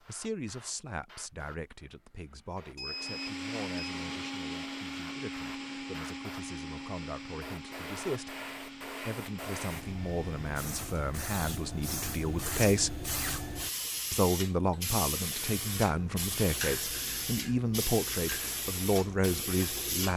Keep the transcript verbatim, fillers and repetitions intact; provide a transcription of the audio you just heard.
A series of slaps directed at the pig's body were accepted more as an additional accusing irritant than as a criticism of conduct or a hint to desist. Evidently something more than a man's firm hand was needed to deal with the case, resolving the Long Parliament taken down from the staircase, and even the portrait of Lord Rosebery's